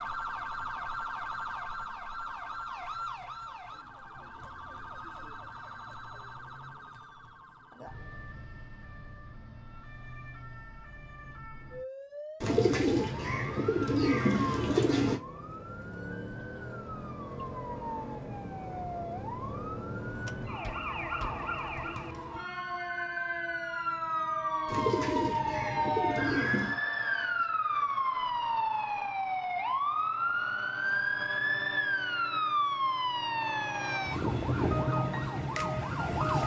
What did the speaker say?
(no speech)